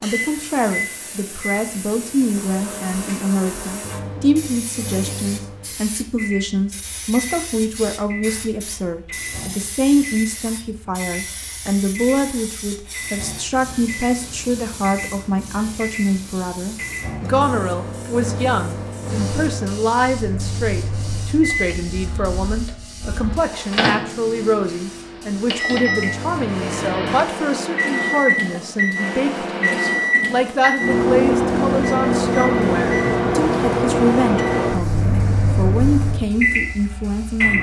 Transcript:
On the contrary, the press, both in England and in America, teemed with suggestions and suppositions, most of which were obviously absurd. At the same instant he fired, and the bullet which would have struck me passed through the heart of my unfortunate brother. Goneril was young, in person lithe and straight, too straight indeed for a woman, a complexion naturally rosy, and which would have been charming in cell but for a certain hardness and bakedness, like that of the glazed colors on stoneware. Tim had his revenge upon me, for when it came to influencing my